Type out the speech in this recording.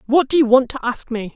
What do you want to ask me?